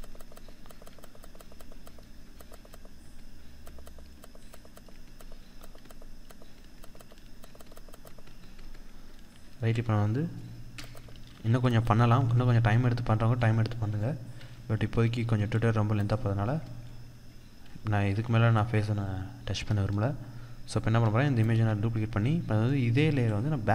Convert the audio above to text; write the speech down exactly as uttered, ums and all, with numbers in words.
Right, இப்போ நான் வந்து இன்னும் கொஞ்சம் பண்ணலாம், இன்னும் கொஞ்சம் டைம் எடுத்து பண்ணுறவங்க டைம் எடுத்து பண்ணுங்கள். பட் இப்போதைக்கு கொஞ்சம் ட்விட்டர் ரொம்ப லென்த்தாக போகிறதுனால நான் இதுக்கு மேலே நான் ஃபேஸை நான் டச் பண்ண விரும்பல. ஸோ இப்போ என்ன பண்ண போகிறேன், இந்த இமேஜை நான் டூப்ளிகேட் பண்ணி இப்போ வந்து இதே லேயரை வந்து நான்